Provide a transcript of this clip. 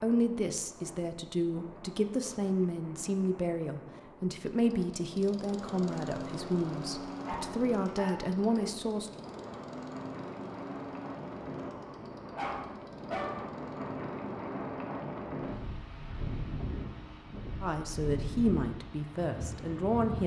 Only this is there to do, to give the slain men seemly burial, and if it may be to heal their comrade of his wounds. But 3 are dead, and 1 is sore. So that he might be first, and draw on him